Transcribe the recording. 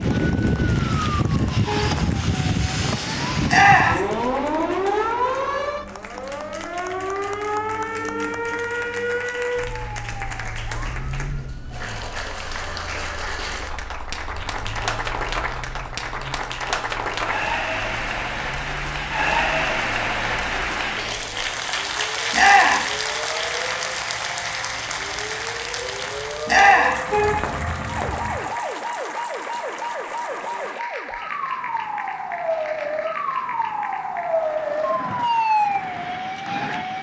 (no speech)